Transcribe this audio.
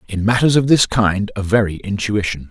In matters of this kind, a very intuition.